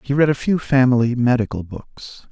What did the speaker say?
He read a few family medical books.